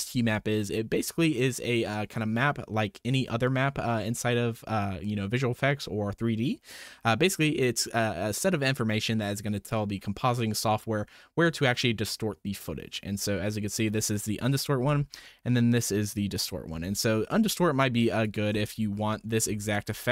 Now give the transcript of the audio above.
T map is. It basically is a kind of map like any other map inside of visual effects or 3D. Basically, it's a set of information that is going to tell the compositing software where to actually distort the footage. And so as you can see, this is the undistort one, and then this is the distort one. And so undistort might be good if you want this exact effect